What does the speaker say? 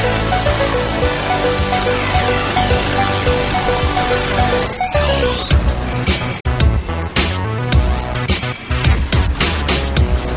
(no speech)